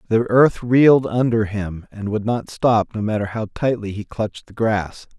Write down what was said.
The earth reeled under him and would not stop no matter how tightly he clutched the grass.